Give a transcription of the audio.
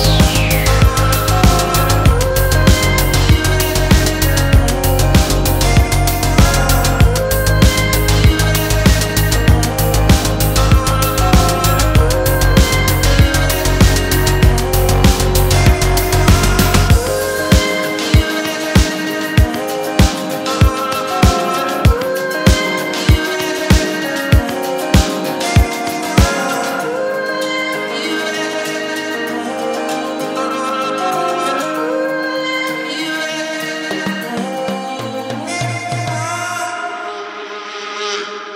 (no speech)